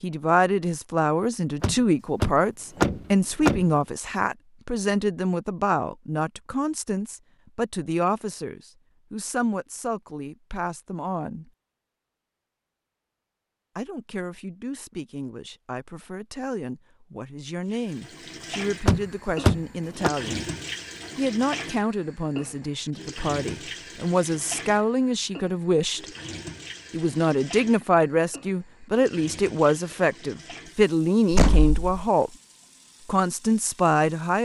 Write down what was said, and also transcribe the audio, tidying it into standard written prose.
He divided his flowers into 2 equal parts, and sweeping off his hat, presented them with a bow, not to Constance, but to the officers, who somewhat sulkily passed them on. "I don't care if you do speak English. I prefer Italian. What is your name?" She repeated the question in Italian. He had not counted upon this addition to the party, and was as scowling as she could have wished. It was not a dignified rescue, but at least it was effective. Fidilini came to a halt. Constance spied high